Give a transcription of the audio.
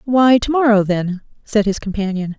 "Why tomorrow, then?" said his companion.